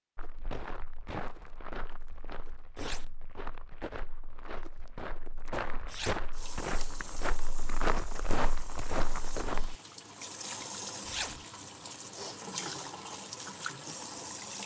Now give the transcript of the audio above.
(no speech)